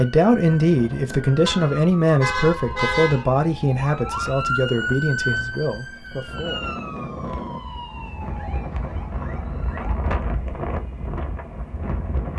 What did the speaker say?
I doubt indeed if the condition of any man is perfect before the body he inhabits is altogether obedient to his will. Before.